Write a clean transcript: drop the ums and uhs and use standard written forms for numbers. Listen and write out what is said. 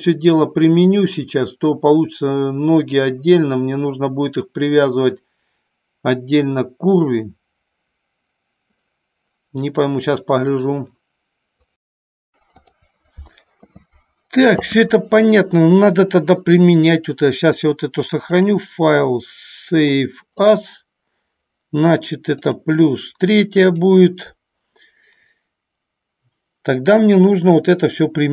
все дело применю сейчас, то получится ноги отдельно. Мне нужно будет их привязывать отдельно к курве. Не пойму, сейчас погляжу. Так, все это понятно. Надо тогда применять. Вот это. Сейчас я вот это сохраню. Файл save as. Значит, это плюс 3 будет. Тогда мне нужно вот это все применить.